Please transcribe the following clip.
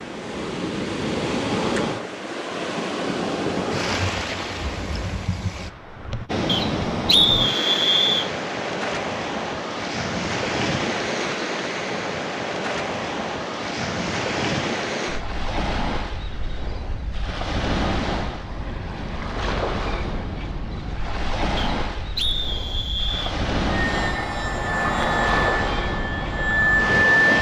(no speech)